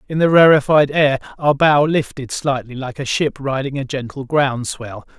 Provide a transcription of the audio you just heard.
In the rarefied air, our bow lifted slightly like a ship riding a gentle groundswell,